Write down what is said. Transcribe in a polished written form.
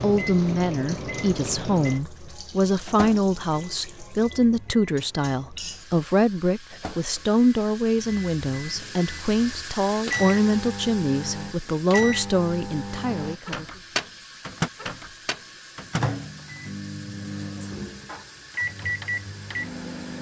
Oldham Manor, Edith's home, was a fine old house built in the Tudor style, of red brick with stone doorways and windows, and quaint, tall, ornamental chimneys, with the lower story entirely covered.